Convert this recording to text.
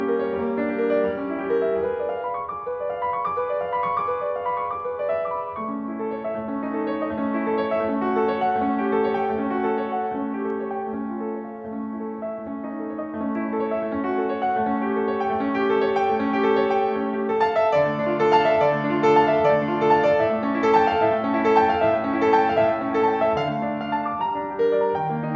(no speech)